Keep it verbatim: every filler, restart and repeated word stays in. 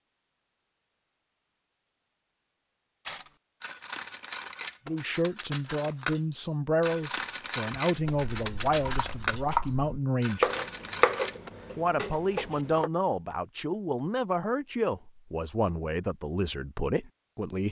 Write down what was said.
Blue shirts and broad-brimmed sombreros for an outing over the wildest of the Rocky Mountain ranges. What a policeman don't know about you will never hurt you, was one way that the lizard put it.